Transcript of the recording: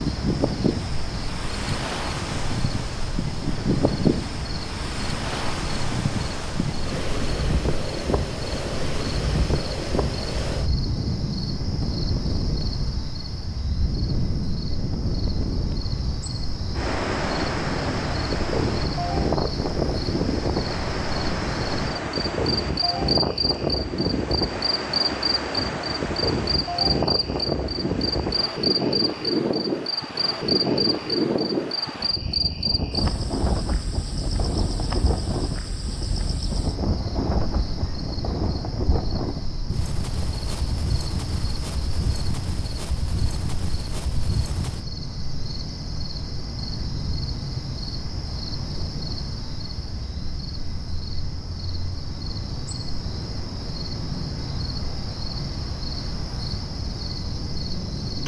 (no speech)